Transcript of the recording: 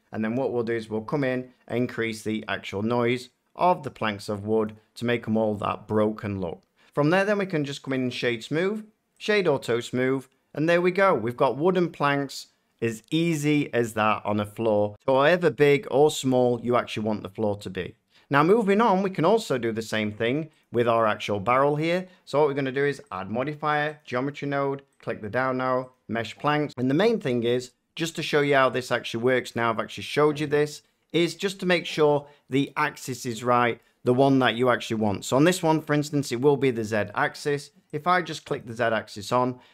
And then what we'll do is we'll come in and increase the actual noise of the planks of wood to make them all that broken look. From there, then we can just come in and shade smooth, shade auto smooth, and there we go. We've got wooden planks as easy as that on a floor. So however big or small you actually want the floor to be. Now moving on, we can also do the same thing with our actual barrel here. So what we're going to do is add modifier, geometry node, click the down arrow, mesh planks. And the main thing is, just to show you how this actually works now, I've actually showed you this, is just to make sure the axis is right, the one that you actually want. So on this one, for instance, it will be the Z axis. If I just click the Z axis on,